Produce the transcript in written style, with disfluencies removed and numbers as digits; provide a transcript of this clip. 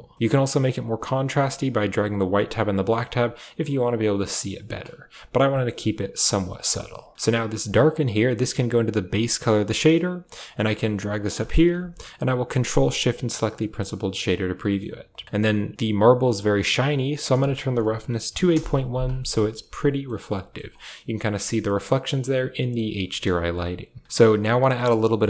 You can also make it more contrasty by dragging the white tab and the black tab if you want to be able to see it better, but I wanted to keep it somewhat subtle. So now this darken here, this can go into the base color of the shader, and I can drag this up here, and I will Control Shift and select the principled shader to preview it. And then the marble is very shiny, so I'm going to turn the roughness to a 0.1 so it's pretty reflective. You can kind of see the reflections there in the HDRI lighting. So now I want to add a little bit